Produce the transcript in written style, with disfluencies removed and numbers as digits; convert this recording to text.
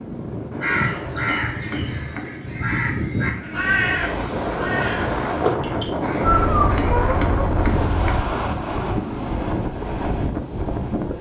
(no speech)